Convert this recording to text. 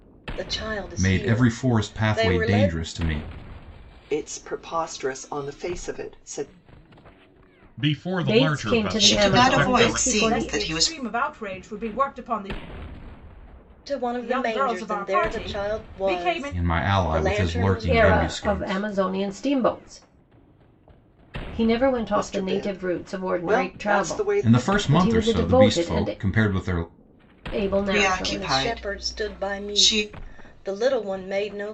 The child is made here. Every forest pathway dangerous to me. It's preposterous on the face of it, said. Before the larger she could not avoid seeing that he was. Stream of outrage would be worked upon the. To one of the mangers, and there the child was. And my ally with his lurking ambuscades. Of Amazonian steamboats. He never went off the native routes of ordinary travel. In the first month or so, the beast folk, compared with their able naturalist, the shepherd stood by me. The little one made no